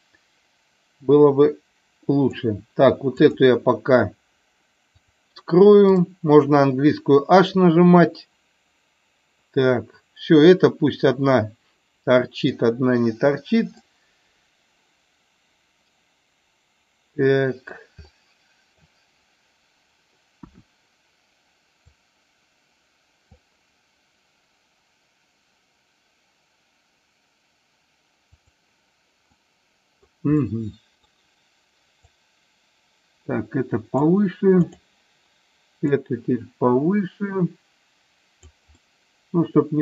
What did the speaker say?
было бы лучше. Так, вот эту я пока скрою. Можно английскую H нажимать. Так, все, это пусть одна торчит, одна не торчит. Так. Угу. Так, это повыше. Это теперь повыше. Ну, чтобы не